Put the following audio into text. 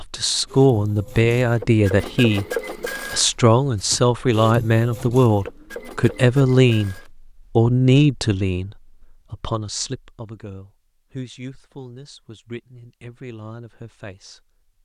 to scorn the bare idea that he, a strong and self-reliant man of the world, could ever lean, or need to lean, upon a slip of a girl, whose youthfulness was written in every line of her face,